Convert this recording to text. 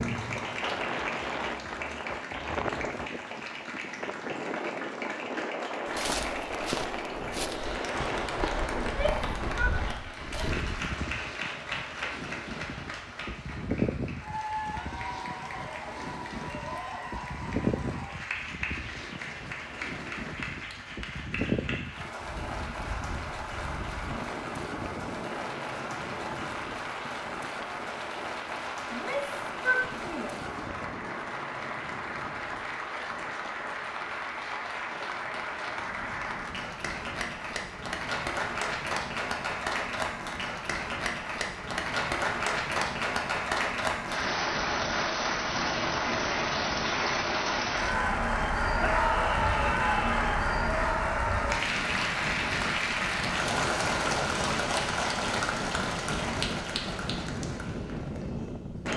(no speech)